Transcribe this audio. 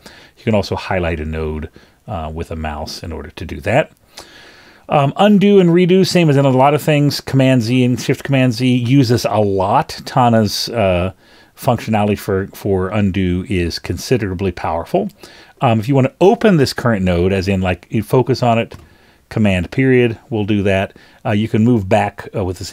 You can also highlight a node with a mouse in order to do that. Undo and redo, same as in a lot of things. Command-Z and Shift-Command-Z use this a lot. Tana's functionality for undo is considerably powerful. If you want to open this current node, as in like you focus on it, Command period will do that. You can move back with the